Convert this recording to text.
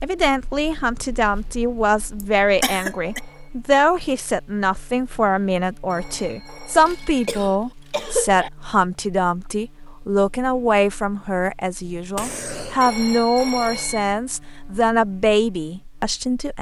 Evidently, Humpty Dumpty was very angry, though he said nothing for a minute or two. "Some people," said Humpty Dumpty, looking away from her as usual, "have no more sense than a baby."